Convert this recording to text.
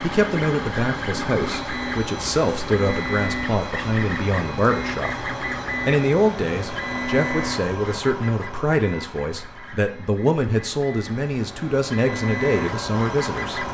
He kept them out at the back of his house, which itself stood on the grass plot behind and beyond the barber shop. And in the old days, Jeff would say with a certain note of pride in his voice that the woman had sold as many as 2 dozen eggs in a day to the summer visitors.